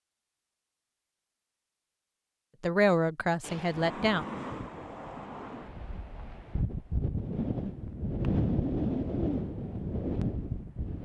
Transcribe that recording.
The railroad crossing had let down.